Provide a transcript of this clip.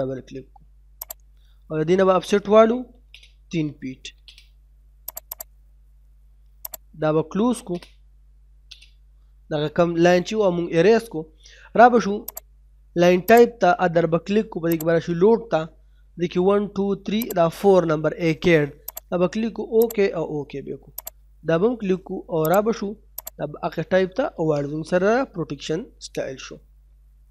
बल क्लिक को और दीना बा ऑफसेट वालू 3 फीट दा बा क्लोज को दा कम लाइन ची और मुंग एरेस को राबशु लाइन टाइप ता अदर बा क्लिक को बदी के बारा शु लोड ता देखिए 1 2 3 दा 4 नंबर एकेड अब क्लिक को ओके और ओके बेको दबम क्लिक को और राबशु अब आके टाइप ता और wording sir protection style show